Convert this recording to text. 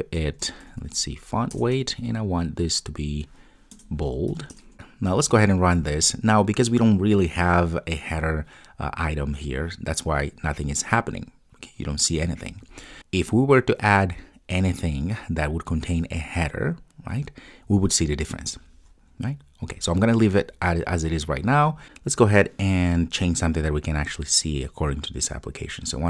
add, let's see, font weight, and I want this to be bold. Now let's go ahead and run this. Now, because we don't really have a header item here, that's why nothing is happening. Okay, you don't see anything. If we were to add anything that would contain a header, right, we would see the difference, right? Okay, so I'm gonna leave it as it is right now. Let's go ahead and change something that we can actually see according to this application. So